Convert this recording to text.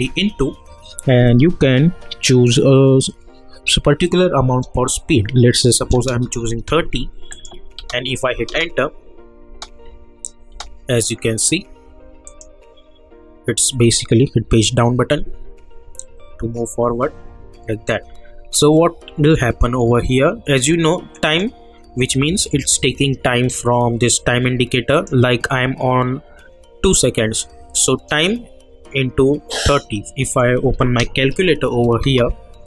into, and you can choose a particular amount for speed. Let's say suppose I'm choosing 30, and if I hit enter, as you can see, it's basically hit page down button to move forward like that. So what will happen over here, as you know, time, which means it's taking time from this time indicator, like I'm on 2 seconds, so time into 30. If I open my calculator over here,